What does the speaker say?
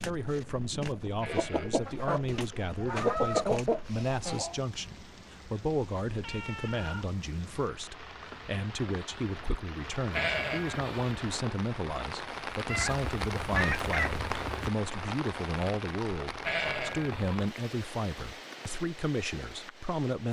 Terry heard from some of the officers that the army was gathered at a place called Manassas Junction, where Beauregard had taken command on June 1st, and to which he would quickly return. He was not one to sentimentalize, but the sight of the defiant flag, the most beautiful in all the world, stirred him in every fiber. 3 commissioners, prominent men